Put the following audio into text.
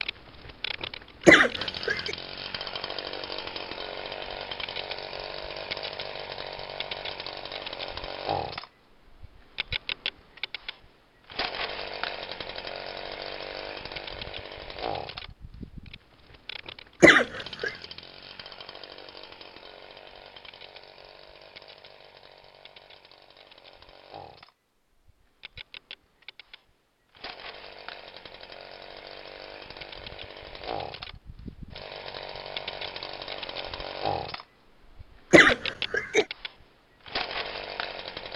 (no speech)